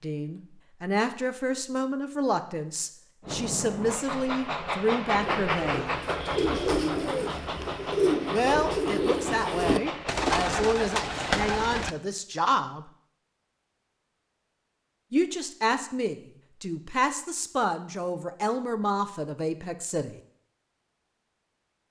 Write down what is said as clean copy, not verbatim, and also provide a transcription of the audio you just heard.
Dean. And after a first moment of reluctance, she submissively threw back her veil. Well, it looks that way, as long as I hang on to this job. You just asked me to pass the sponge over Elmer Moffat of Apex City.